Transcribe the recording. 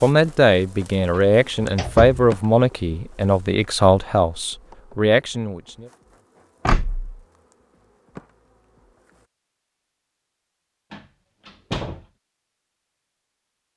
On that day began a reaction in favour of monarchy and of the exiled house, reaction which never...